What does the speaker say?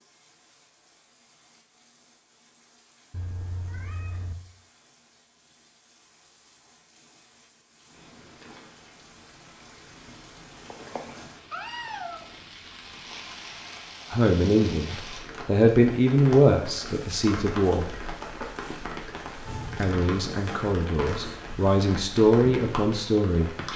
Home in England, there had been even worse at the seat of war. Galleries and corridors, rising story upon story,